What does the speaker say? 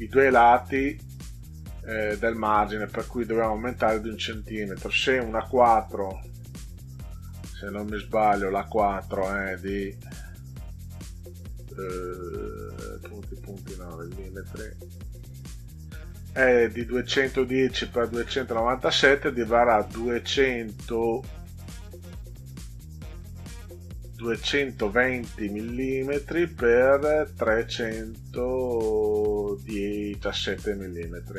i due lati del margine, per cui dobbiamo aumentare di 1 centimetro. Se una 4, se non mi sbaglio, la 4 è di punti 9 mm, è di 210 x 297, diverrà 220 mm per 317 mm.